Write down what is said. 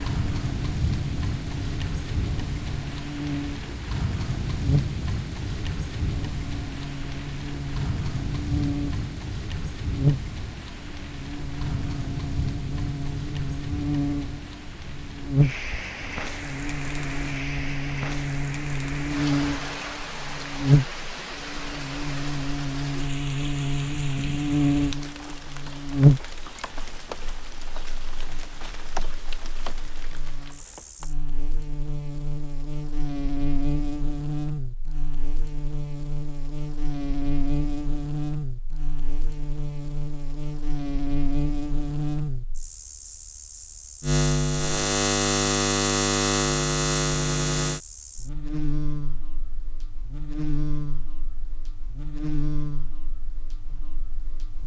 (no speech)